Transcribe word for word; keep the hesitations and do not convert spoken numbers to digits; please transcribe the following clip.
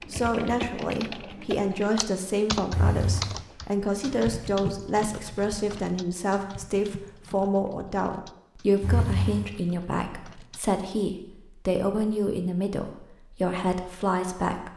So naturally, he enjoys the same from others, and considers those less expressive than himself stiff, formal, or dull. "You've got a hinge in your back," said he. "They open you in the middle. Your head flies back.